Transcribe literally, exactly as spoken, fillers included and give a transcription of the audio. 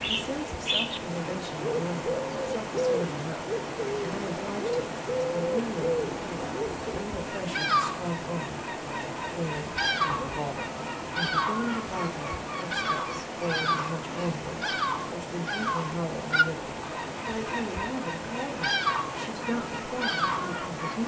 A sense of self-realization is one thing, self-assertive enough, and I obliged him, as my own way of under the pressure of a strong arm, and a revolver, and fulfilling the contact of steps forward and much onwards, which were deep and hollow and liquid. But I told her now that I called her. She did not reply, and I